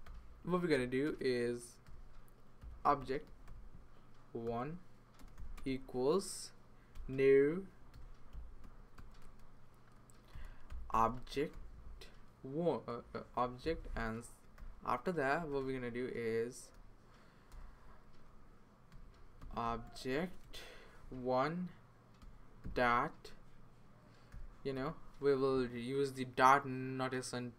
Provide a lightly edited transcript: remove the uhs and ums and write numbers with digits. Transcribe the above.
what we're gonna do is object 1 equals new object 1 object, and after that what we're gonna do is object 1 dot, we will use the dot notation